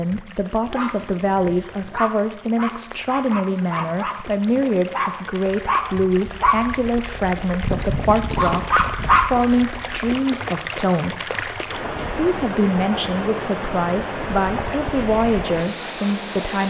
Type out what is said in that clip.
The bottoms of the valleys are covered in an extraordinary manner by myriads of great, loose, angular fragments of the quartz rock, forming streams of stones. These have been mentioned with surprise by every voyager since the time